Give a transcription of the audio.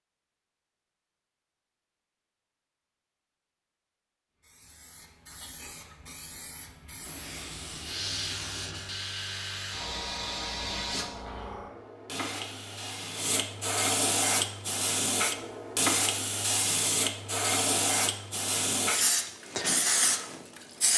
(no speech)